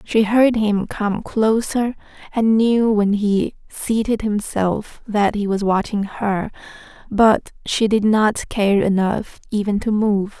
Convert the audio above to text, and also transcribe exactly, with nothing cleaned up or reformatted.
She heard him come closer and knew when he seated himself that he was watching her, but she did not care enough even to move.